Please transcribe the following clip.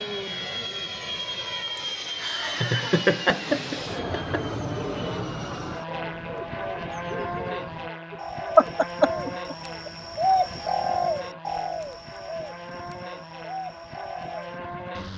(no speech)